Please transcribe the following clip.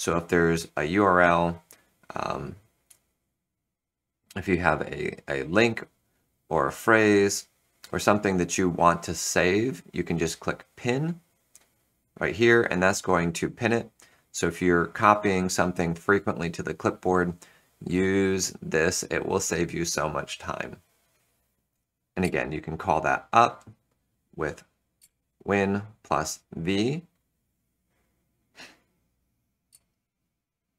So if there's a URL, if you have a link or a phrase or something that you want to save, you can just click pin right here, and that's going to pin it. So if you're copying something frequently to the clipboard, use this. It will save you so much time. And again, you can call that up with win plus v.